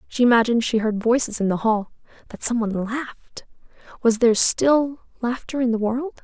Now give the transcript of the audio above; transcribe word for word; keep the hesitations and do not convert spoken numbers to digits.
She imagined she heard voices in the hall, that someone laughed. Was there still laughter in the world?